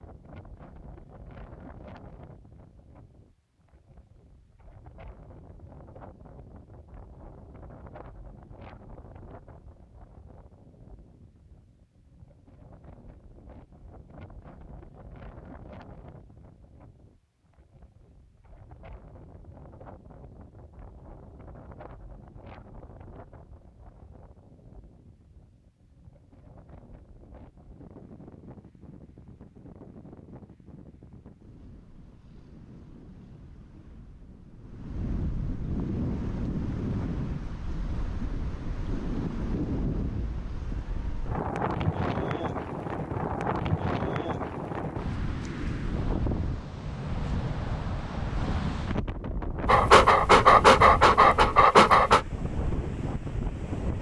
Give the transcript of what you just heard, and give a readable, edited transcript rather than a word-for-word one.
(no speech)